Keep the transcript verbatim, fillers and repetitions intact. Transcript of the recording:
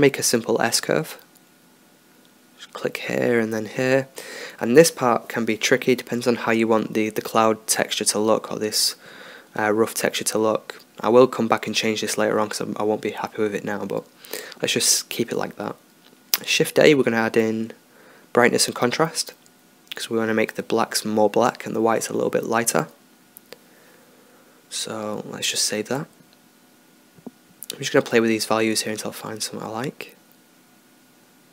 make a simple S-curve. Just click here and then here. And this part can be tricky, depends on how you want the, the cloud texture to look, or this uh, rough texture to look. I will come back and change this later on because I won't be happy with it now, but let's just keep it like that. Shift A, we're going to add in brightness and contrast, because we want to make the blacks more black and the whites a little bit lighter. So let's just save that. I'm just going to play with these values here until I find something I like.